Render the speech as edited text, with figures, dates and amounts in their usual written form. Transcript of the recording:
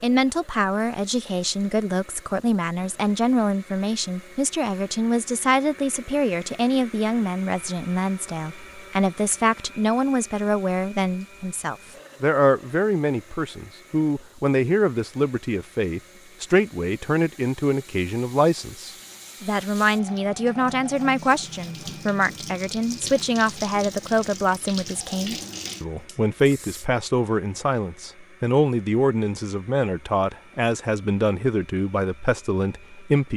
In mental power, education, good looks, courtly manners, and general information, Mr. Egerton was decidedly superior to any of the young men resident in Lansdale, and of this fact no one was better aware than himself. There are very many persons who, when they hear of this liberty of faith, straightway turn it into an occasion of license. "That reminds me that you have not answered my question," remarked Egerton, switching off the head of the clover blossom with his cane. When faith is passed over in silence, and only the ordinances of men are taught, as has been done hitherto by the pestilent, impudent